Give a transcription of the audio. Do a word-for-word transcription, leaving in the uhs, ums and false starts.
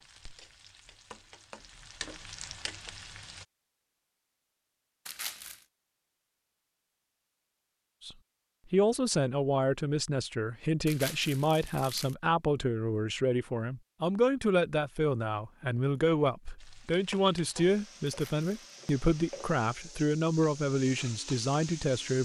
He also sent a wire to Miss Nestor, hinting that she might have some apple turnovers ready for him. I'm going to let that fill now, and we'll go up. Don't you want to steer, Mister Fenwick? You put the craft through a number of evolutions designed to test her